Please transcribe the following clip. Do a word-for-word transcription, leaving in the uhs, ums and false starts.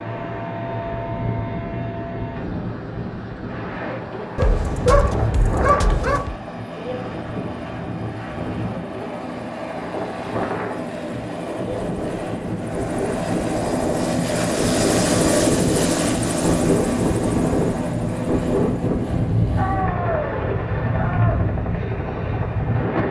(no speech)